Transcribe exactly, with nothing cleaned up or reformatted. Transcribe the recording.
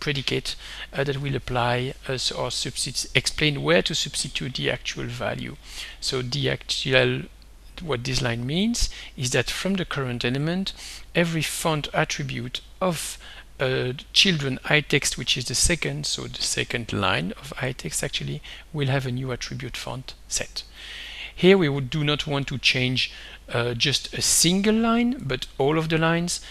predicate uh, that will apply as or explain where to substitute the actual value. So the actual, what this line means is that from the current element, every font attribute of uh, children iText, which is the second, so the second line of iText actually, will have a new attribute font set. Here we would do not want to change uh, just a single line, but all of the lines.